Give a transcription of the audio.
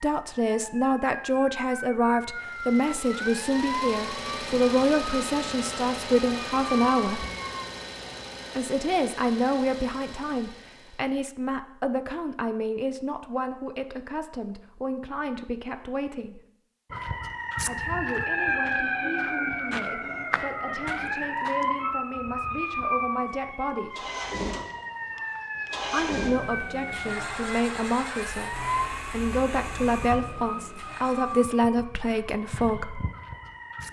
Doubtless, now that George has arrived, the message will soon be here, for the royal procession starts within half an hour. As it is, I know we are behind time, and the Count, is not one who is accustomed or inclined to be kept waiting. I tell you, anyone to please whom he may, that attempts to take Leoline from me must reach her over my dead body. I have no objections to make a Marquise and go back to La Belle France, out of this land of plague and fog.